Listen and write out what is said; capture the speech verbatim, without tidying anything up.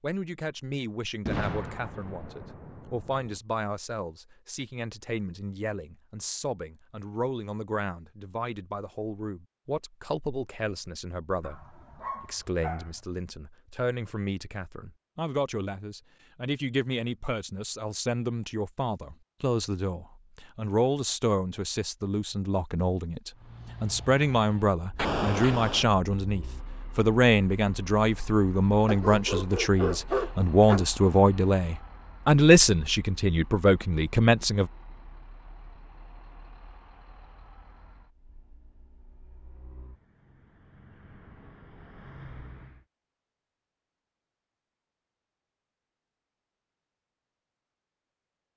When would you catch me wishing to have what Catherine wanted? Or find us by ourselves, seeking entertainment in yelling and sobbing and rolling on the ground, divided by the whole room? What culpable carelessness in her brother!" exclaimed Mister Linton, turning from me to Catherine. "I've got your letters, and if you give me any pertness, I'll send them to your father. Close the door, and rolled a stone to assist the loosened lock in holding it, and spreading my umbrella, I drew my charge underneath, for the rain began to drive through the moaning branches of the trees, and warned us to avoid delay. And listen," she continued provokingly, commencing a